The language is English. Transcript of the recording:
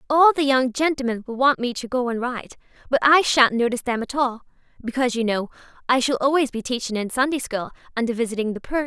All the young gentlemen will want me to go and ride, but I shan't notice them at all, because, I shall always be teaching in Sunday school and visiting the poor.